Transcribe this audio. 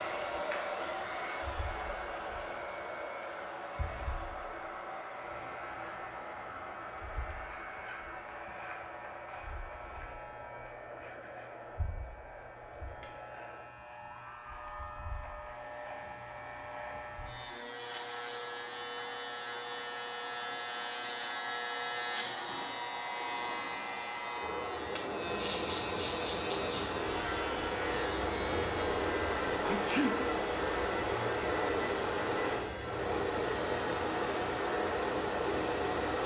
(no speech)